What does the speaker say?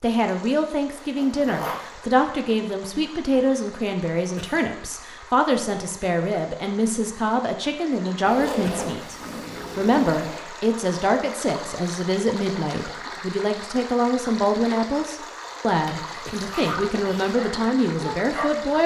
They had a real Thanksgiving dinner. The doctor gave them sweet potatoes and cranberries and turnips. Father sent a spare rib, and Mrs. Cobb a chicken and a jar of mincemeat. Remember, it's as dark at 6 as it is at midnight. Would you like to take along some Baldwin apples? Glad. And to think we can remember the time he was a barefoot boy